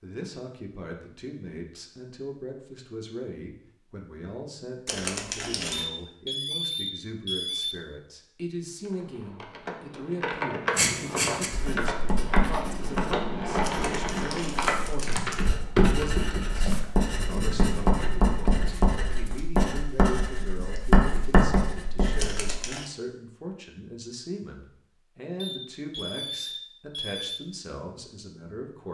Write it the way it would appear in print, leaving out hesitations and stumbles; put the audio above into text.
This occupied the two mates until breakfast was ready, when we all sat down to the meal in most exuberant spirits. It is seen again. It reappears. It is a darkness which never was noticing the he immediately married the girl who had consented to share his uncertain fortune as a seaman, and the two blacks attached themselves as a matter of course